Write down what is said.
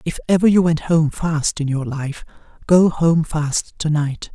If ever you went home fast in your life, go home fast tonight.